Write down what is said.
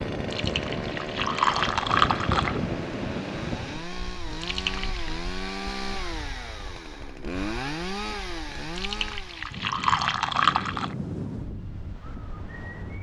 (no speech)